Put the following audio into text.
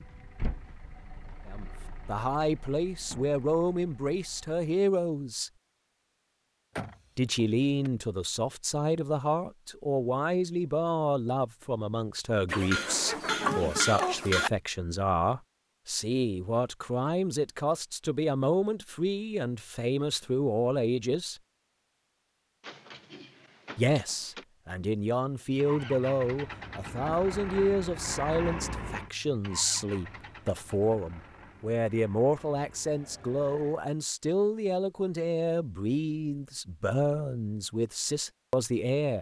The high place where Rome embraced her heroes. Did she lean to the soft side of the heart, or wisely bar love from amongst her griefs? For such the affections are. See what crimes it costs to be a moment free and famous through all ages. Yes, and in yon field below, 1,000 years of silenced factions sleep, the Forum, where the immortal accents glow, and still the eloquent air breathes, burns with was the air.